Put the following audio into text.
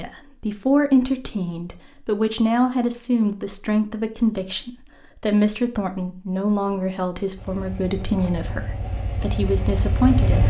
before entertained, but which now had assumed the strength of a conviction that Mr. Thornton no longer held his former good opinion of her, that he was disappointed in